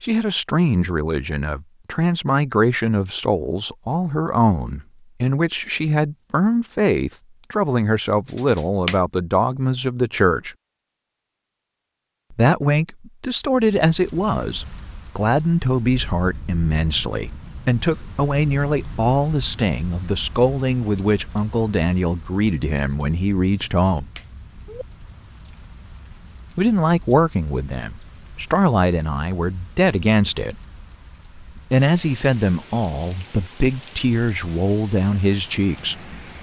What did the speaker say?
She had a strange religion of transmigration of souls all her own, in which she had firm faith, troubling herself little about the dogmas of the Church. That wink, distorted as it was, gladdened Toby's heart immensely, and took away nearly all the sting of the scolding with which Uncle Daniel greeted him when he reached home. We didn't like working with them. Starlight and I were dead against it. And as he fed them all, the big tears rolled down his cheeks.